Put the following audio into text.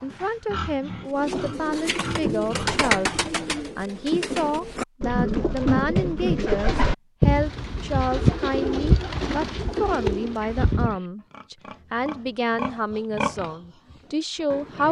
In front of him was the palace figure of Charles, and he saw that the man in gaiters held Charles kindly but firmly by the arm and began humming a song to show how